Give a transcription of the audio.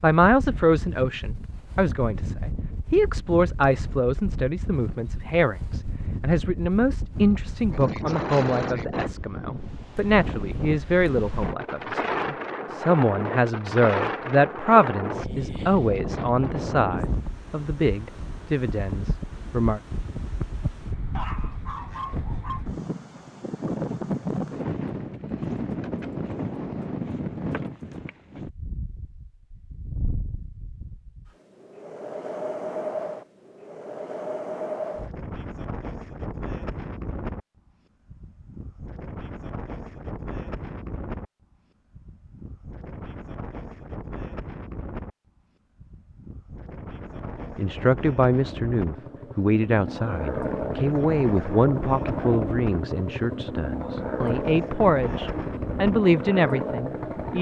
By miles of frozen ocean, I was going to say, he explores ice floes and studies the movements of herrings, and has written a most interesting book on the home life of the Eskimo. But naturally, he has very little home life of his own. Someone has observed that Providence is always on the side of the big dividends, remarked. Instructed by Mr. Newt, who waited outside, came away with one pocketful of rings and shirt studs. Ate porridge, and believed in everything.